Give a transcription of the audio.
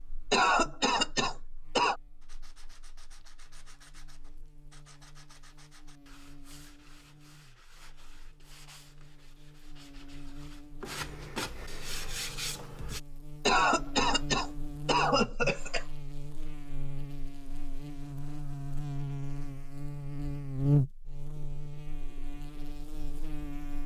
(no speech)